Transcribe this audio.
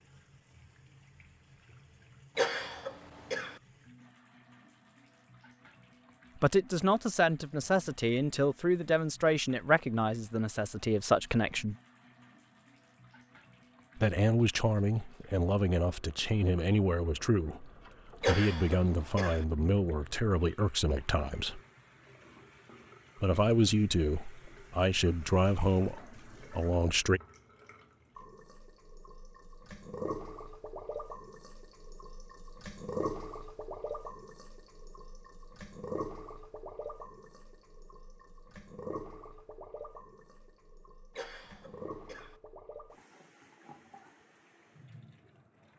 But it does not assent of necessity until through the demonstration it recognizes the necessity of such connection. That Anne was charming and loving enough to chain him anywhere was true, but he had begun to find the millwork terribly irksome at times. But if I was you two, I should drive home along straight.